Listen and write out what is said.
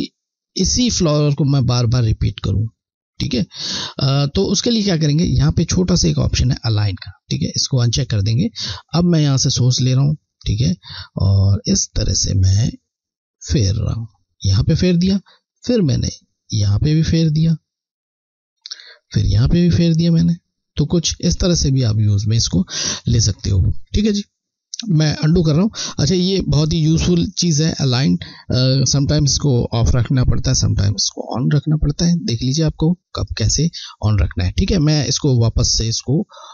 इसी फ्लावर को मैं बार बार रिपीट करूं, ठीक है। तो उसके लिए क्या करेंगे, यहाँ पे छोटा सा एक ऑप्शन है अलाइन का, ठीक है, इसको अनचेक कर देंगे। अब मैं यहाँ से सोर्स ले रहा हूँ, ठीक है, और इस तरह से मैं फेर रहा हूँ। यहाँ पे फेर दिया, फिर मैंने यहाँ पे भी फेर दिया, फिर यहाँ पे भी फेर दिया मैंने। तो कुछ इस तरह से भी आप यूज में इसको ले सकते हो, ठीक है जी। मैं अंडू कर रहा हूँ। अच्छा, ये बहुत ही यूजफुल चीज़ है अलाइन। समटाइम्स इसको ऑफ रखना पड़ता है, समटाइम्स इसको ऑन रखना पड़ता है। देख लीजिए आपको कब कैसे ऑन रखना है, ठीक है। मैं इसको वापस से इसको